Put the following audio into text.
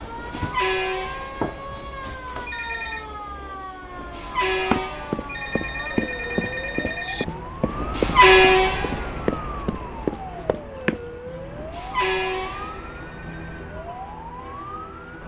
(no speech)